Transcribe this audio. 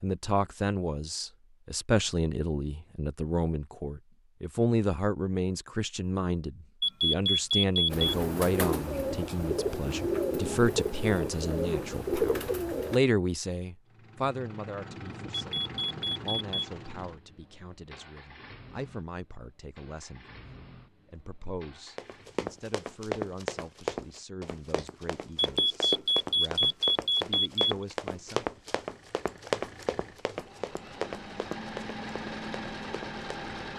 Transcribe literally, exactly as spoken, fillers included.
And the talk then was, especially in Italy and at the Roman court, if only the heart remains Christian-minded, the understanding may go right on, taking its pleasure. Defer to parents as a natural power. Later we say, father and mother are to be forsaken, all natural power to be counted as riven. I for my part take a lesson from him, and propose, instead of further unselfishly serving those great egoists, rather, to be the egoist myself.